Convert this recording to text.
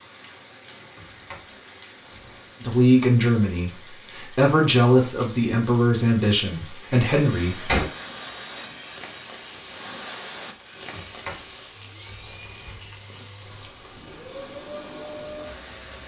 The League in Germany, ever jealous of the Emperor's ambition, and Henry,